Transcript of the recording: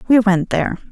We went there.